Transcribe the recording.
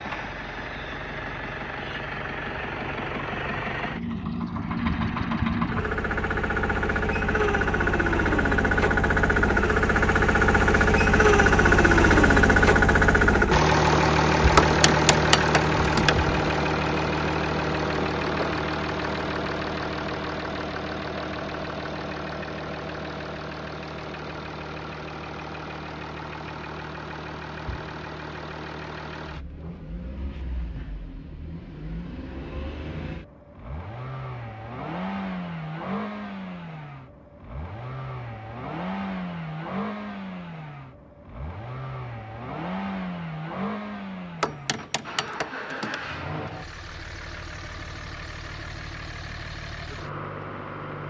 (no speech)